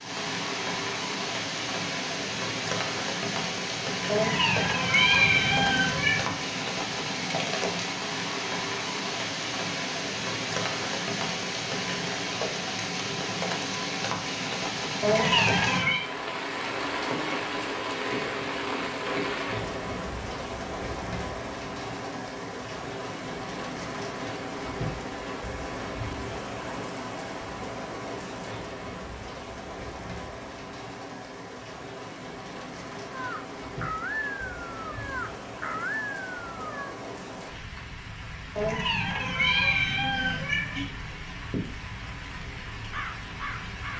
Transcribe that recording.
(no speech)